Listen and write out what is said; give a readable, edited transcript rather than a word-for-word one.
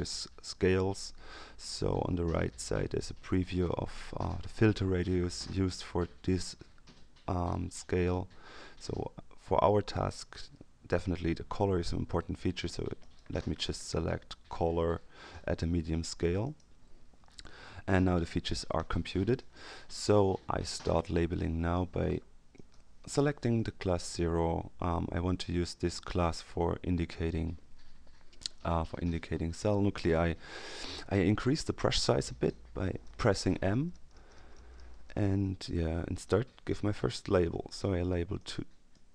with scales. So on the right side is a preview of the filter radius used for this scale. So for our task, definitely the color is an important feature, so let me just select color at a medium scale. And now the features are computed. So I start labeling now by selecting the class 0. I want to use this class for indicating cell nuclei. I increase the brush size a bit by pressing M, and start give my first label. So I label